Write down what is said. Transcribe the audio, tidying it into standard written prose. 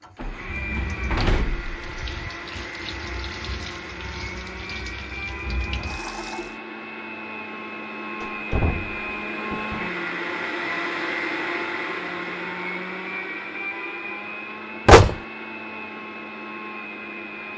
(no speech)